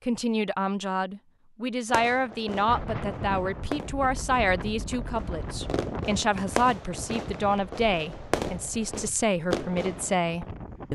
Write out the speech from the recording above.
continued Amjad. "We desire of thee naught but that thou repeat to our sire these 2 couplets." And Shahrazad perceived the dawn of day and ceased to say her permitted say.